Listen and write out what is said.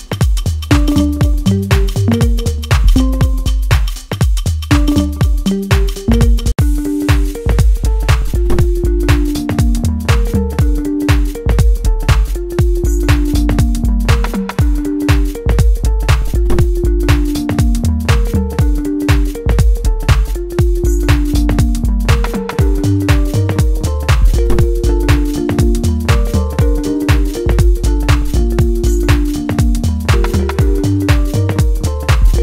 (no speech)